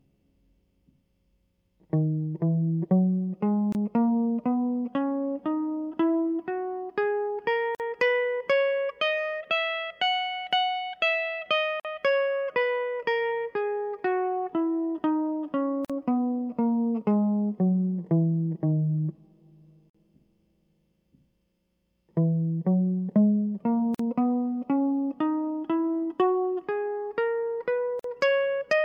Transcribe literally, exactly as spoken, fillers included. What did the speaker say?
(no speech)